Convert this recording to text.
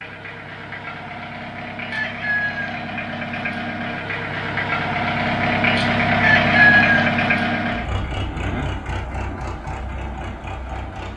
(no speech)